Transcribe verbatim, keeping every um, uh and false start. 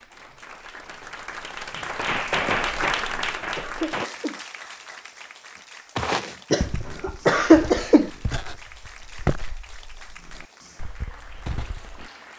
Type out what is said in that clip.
(no speech)